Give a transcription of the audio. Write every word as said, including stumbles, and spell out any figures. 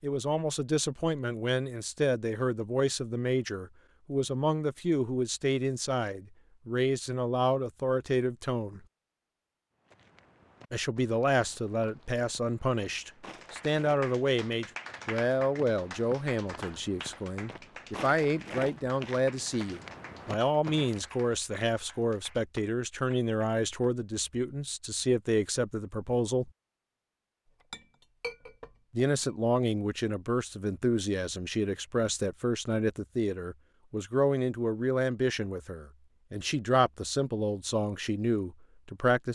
It was almost a disappointment when, instead, they heard the voice of the major, who was among the few who had stayed inside, raised in a loud, authoritative tone. "I shall be the last to let it pass unpunished. Stand out of the way, Major." "Well, well, Joe Hamilton," she exclaimed. "If I ain't right down glad to see you." "By all means," chorused the half-score of spectators, turning their eyes toward the disputants to see if they accepted the proposal. The innocent longing which in a burst of enthusiasm she had expressed that first night at the theater was growing into a real ambition with her, and she dropped the simple old song she knew to practice